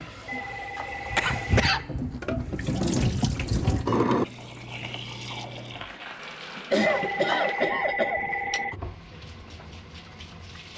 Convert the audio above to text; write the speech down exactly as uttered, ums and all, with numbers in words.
(no speech)